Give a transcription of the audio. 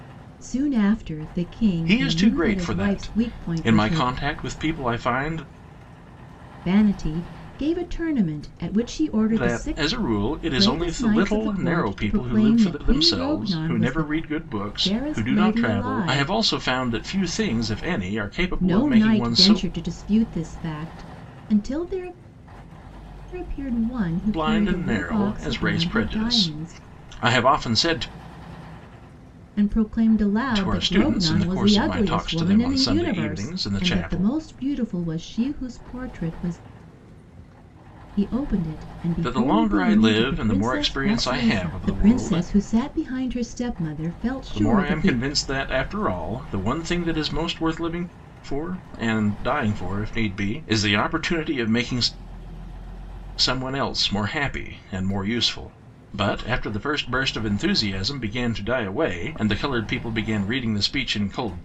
Soon after, the king... He is too great for that. In my contact with people, I find... Vanity gave a tournament at which she ordered the 6 as a rule, it is only the little, narrow people who live for themselves, who never read good books, who do not travel. I have also found that few things, if any, are capable of making one so... No knight ventured to dispute this fact, until there appeared one who blind and narrow as race prejudice. I have often said and proclaimed aloud to our students in the course of my talks to them on Sunday evenings in the chapel, that the most beautiful was she whose portrait was... He opened it, and that the longer I live and the more experience I have of the world, princess who sat behind her stepmother felt sure the more I am convinced that, after all, the one thing that is most worth living for, and dying for if need be, is the opportunity of making someone else more happy and more useful. But after the first burst of enthusiasm began to die away, and the colored people began reading the speech in cold